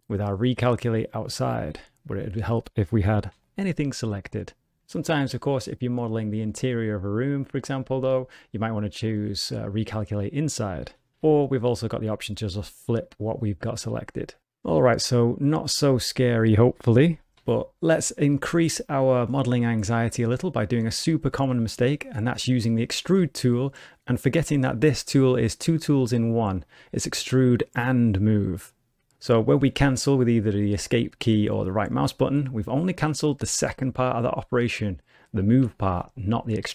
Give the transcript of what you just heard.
With our recalculate outside, would it help if we had anything selected? Sometimes, of course, if you're modeling the interior of a room, for example, though, you might want to choose recalculate inside. Or we've also got the option to just flip what we've got selected. All right, so not so scary, hopefully, but let's increase our modeling anxiety a little by doing a super common mistake, and that's using the extrude tool and forgetting that this tool is 2 tools in one. It's extrude and move. So when we cancel with either the escape key or the right mouse button, we've only cancelled the second part of the operation, the move part, not the extrude.